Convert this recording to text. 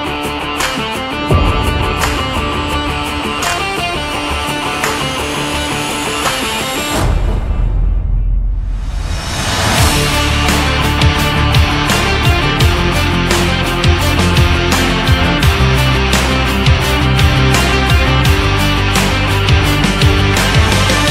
(no speech)